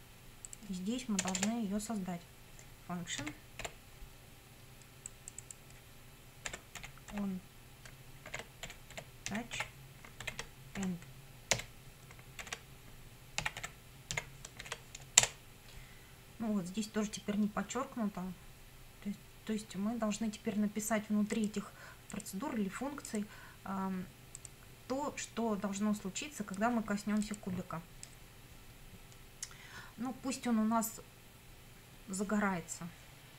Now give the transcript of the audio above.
И здесь мы должны ее создать. Function on touch and. Ну вот здесь тоже теперь не подчеркнуто. То есть мы должны теперь написать внутри этих процедур или функций то, что должно случиться, когда мы коснемся кубика. Ну, пусть он у нас загорается.